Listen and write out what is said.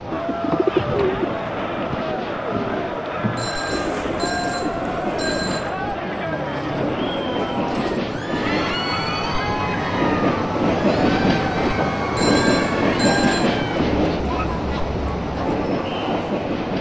(no speech)